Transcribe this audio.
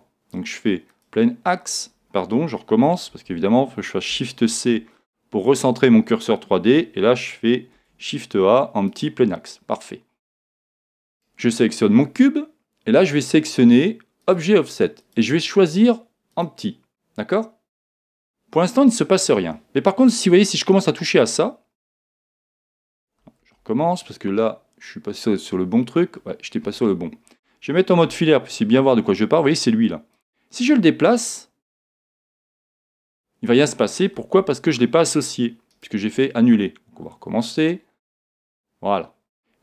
Donc je fais plein axe, pardon, je recommence, parce qu'évidemment, il faut que je fasse Shift C pour recentrer mon curseur 3D, et là je fais Shift A en petit plein axe, parfait. Je sélectionne mon cube, et là je vais sélectionner Objet Offset, et je vais choisir en petit, d'accord? Pour l'instant, il ne se passe rien. Mais par contre, si vous voyez, si je commence à toucher à ça, je recommence, parce que là, je suis passé sur le bon truc, ouais, je n'étais pas sur le bon. Je vais mettre en mode filaire, puis c'est bien voir de quoi je parle, vous voyez, c'est lui là. Si je le déplace, il ne va rien se passer. Pourquoi? Parce que je ne l'ai pas associé, puisque j'ai fait annuler. Donc on va recommencer. Voilà.